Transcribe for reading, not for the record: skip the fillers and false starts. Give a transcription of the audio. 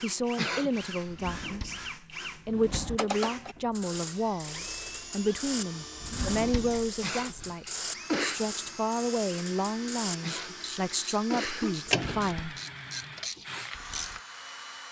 he saw an illimitable darkness, in which stood a black jumble of walls, and between them the many rows of gaslights stretched far away in long lines like strung-up beads of fire.